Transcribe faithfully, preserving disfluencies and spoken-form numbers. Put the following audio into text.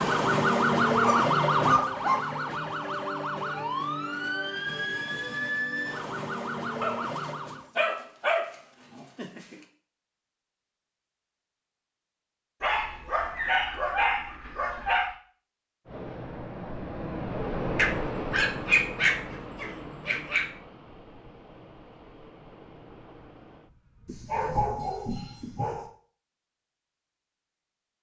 (no speech)